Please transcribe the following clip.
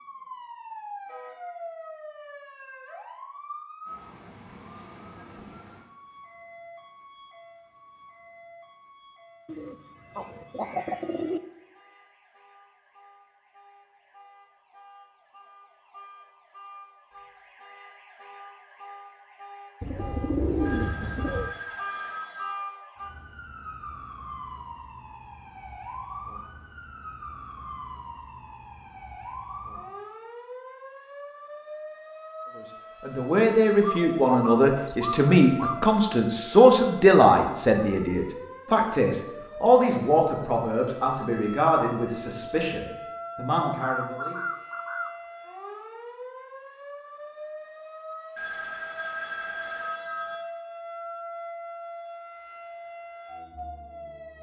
And the way they refute one another is to me a constant source of delight, said the idiot. Fact is, all these water proverbs are to be regarded with suspicion. The man carrying the lead.